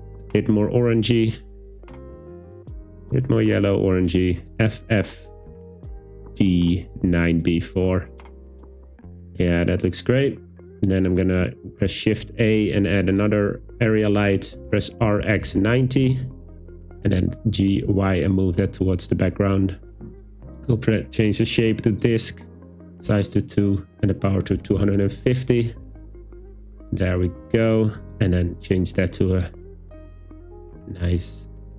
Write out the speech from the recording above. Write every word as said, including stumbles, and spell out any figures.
a bit more orangey, a bit more yellow, orangey. F F D nine B four. Yeah, that looks great. And then I'm gonna press Shift A and add another area light. Press R X ninety. And then G Y and move that towards the background. We'll change the shape to disk. Size to two and the power to two hundred fifty. There we go. And then change that to a nice